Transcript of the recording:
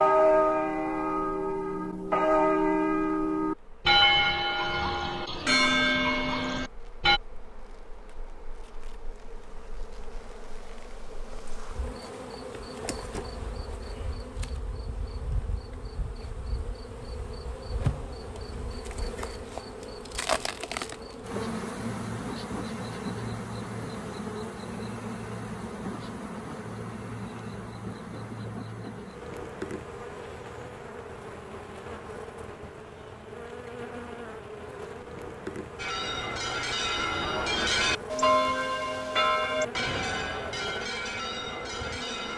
(no speech)